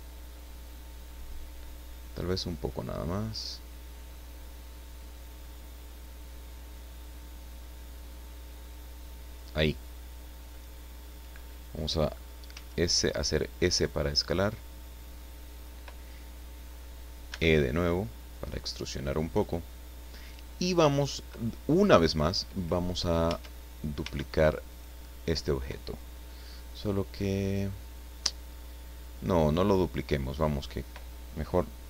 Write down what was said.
Tal vez un poco nada más. Ahí. Vamos a hacer S para escalar. E de nuevo para extrusionar un poco. Y vamos, una vez más, vamos a duplicar este objeto. Solo que... No lo dupliquemos. Vamos, que mejor